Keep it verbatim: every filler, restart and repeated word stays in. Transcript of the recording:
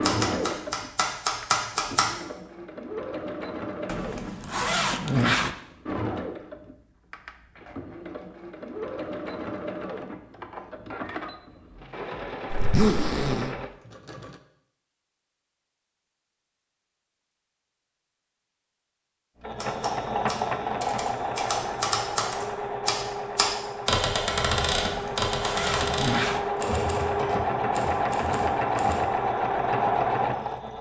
(no speech)